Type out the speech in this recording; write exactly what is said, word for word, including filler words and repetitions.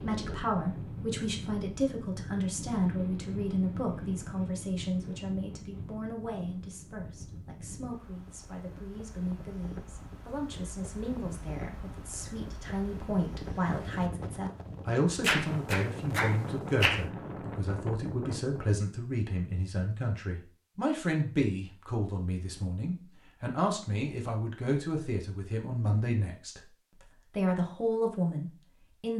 magic power, which we should find it difficult to understand were we to read in a book these conversations which are made to be borne away and dispersed, like smoke wreaths by the breeze beneath the leaves. Voluptuousness mingles there with its sweet, tiny point while it hides itself. I also put on the bed a few volumes of Goethe, because I thought it would be so pleasant to read him in his own country. My friend B called on me this morning and asked me if I would go to a theatre with him on Monday next. They are the whole of woman. In